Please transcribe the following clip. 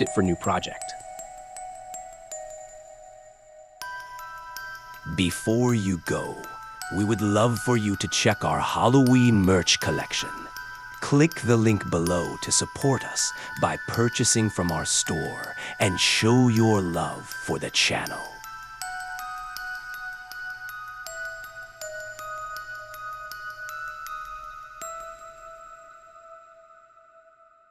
it for new project. Before you go, we would love for you to check our Halloween merch collection. Click the link below to support us by purchasing from our store and show your love for the channel.